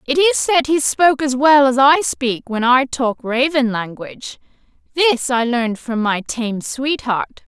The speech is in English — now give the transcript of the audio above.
It is said he spoke as well as I speak when I talk Raven language. This I learned from my tame sweetheart.